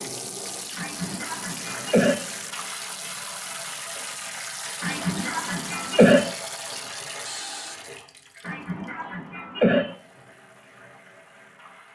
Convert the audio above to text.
(no speech)